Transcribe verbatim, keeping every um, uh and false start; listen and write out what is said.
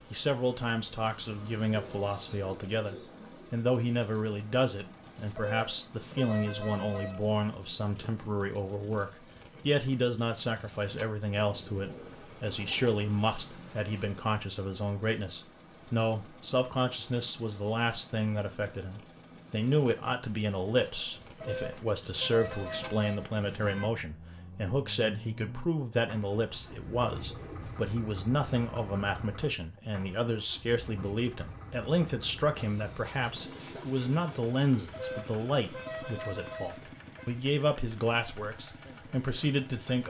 He several times talks of giving up philosophy altogether, and though he never really does it, and perhaps the feeling is one only born of some temporary overwork, yet he does not sacrifice everything else to it, as he surely must had he been conscious of his own greatness. No, self-consciousness was the last thing that affected him. They knew it ought to be an ellipse if it was to serve to explain the planetary motion, and Hooke said he could prove that an ellipse it was, but he was nothing of a mathematician, and the others scarcely believed him. At length it struck him that perhaps it was not the lenses, but the light which was at fault. He gave up his glass works, and proceeded to think